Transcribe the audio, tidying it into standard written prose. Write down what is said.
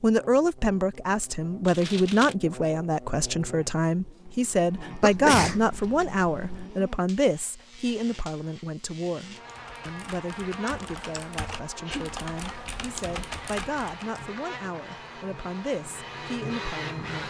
When the Earl of Pembroke asked him whether he would not give way on that question for a time, he said, by God, not for 1 hour, and upon this he and the Parliament went to war. And whether he would not give way on that question for a time, he said, by God, not for 1 hour, and upon this he and the Parliament went